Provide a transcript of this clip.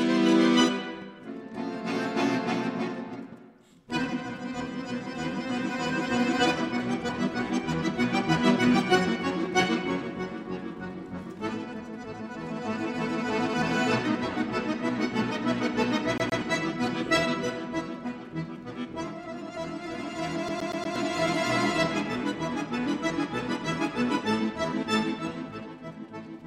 (no speech)